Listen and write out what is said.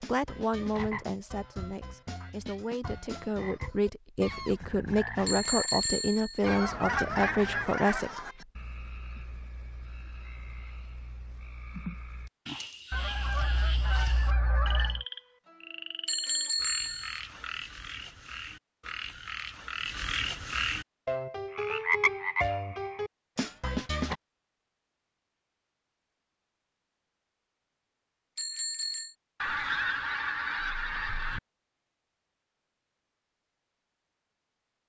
Let one moment and set the next is the way the ticker would read if it could make a record of the inner feelings of the average thoracic.